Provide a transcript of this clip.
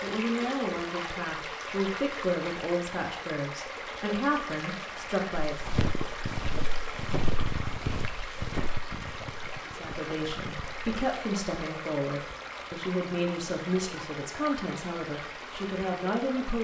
and even the other ones in class were a thick grove of old Scotch firs, and Catherine, struck by its approbation, be kept from stepping forward. If she had made herself mistress of its contents, however, she could have neither